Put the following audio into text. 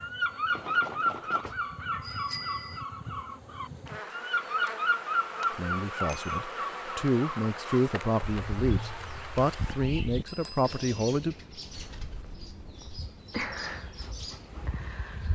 namely falsehood. 2 makes truth a property of beliefs, but 3 makes it a property wholly to